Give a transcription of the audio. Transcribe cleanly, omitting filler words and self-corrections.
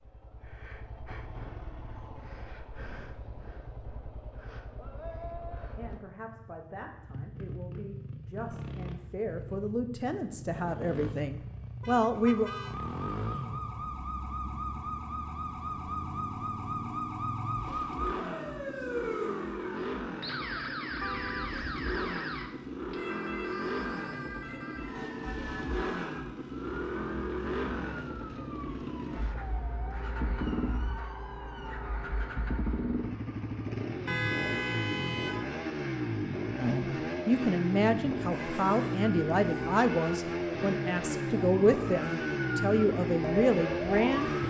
And perhaps by that time it will be just and fair for the lieutenants to have everything. Well, we were... You can imagine how proud and delighted I was when asked to go with them, to tell you of a really grand